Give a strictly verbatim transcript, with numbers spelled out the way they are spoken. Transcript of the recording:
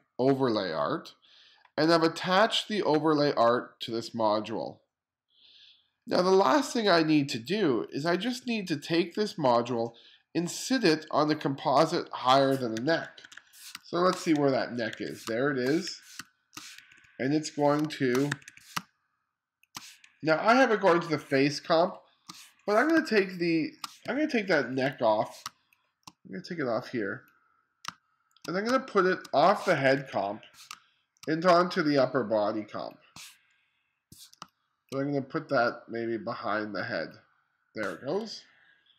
overlay art, and I've attached the overlay art to this module. Now the last thing I need to do is I just need to take this module and sit it on the composite higher than the neck. So let's see where that neck is. There it is. And it's going to... Now I have it going to the face comp, but I'm going to take the... I'm going to take that neck off. I'm going to take it off here. And I'm going to put it off the head comp and onto the upper body comp. So I'm going to put that maybe behind the head. There it goes.